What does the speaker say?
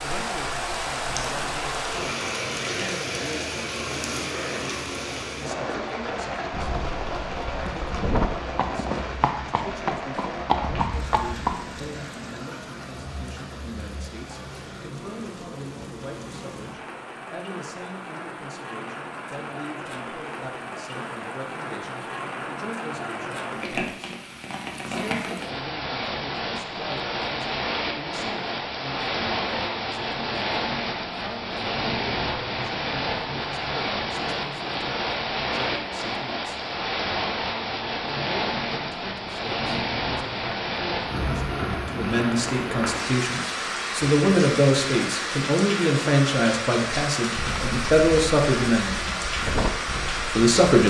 amend the state constitution, so the women of those states can only be enfranchised by the passage of the Federal Suffrage Amendment. For the suffrage